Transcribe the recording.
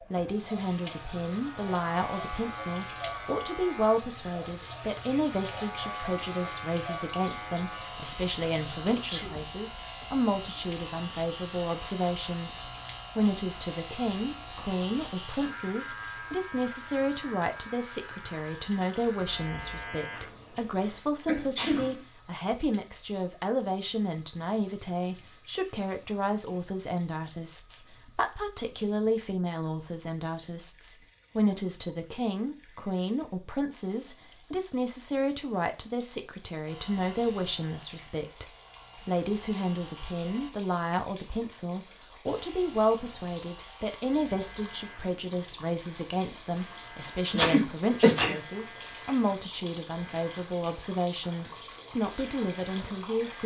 Ladies who handle the pen, the lyre, or the pencil ought to be well persuaded that any vestige of prejudice raises against them, especially in provincial places, a multitude of unfavourable observations. When it is to the king, queen, or princes, it is necessary to write to their secretary to know their wish in this respect. A graceful simplicity, a happy mixture of elevation and naivete, should characterize authors and artists, but particularly female authors and artists. When it is to the king, queen, or princes, it is necessary to write to their secretary to know their wish in this respect. Ladies who handle the pen, the lyre, or the pencil ought to be well persuaded that any vestige of prejudice raises against them, especially in provincial places, a multitude of unfavourable observations. Not be delivered until he is